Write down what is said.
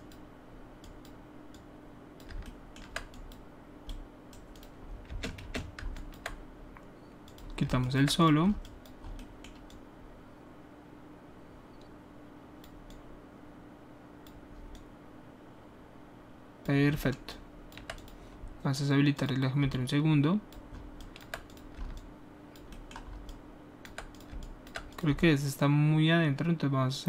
Quitamos el solo. Perfecto. Vas a deshabilitar el geometría un segundo. Creo que este está muy adentro, entonces vamos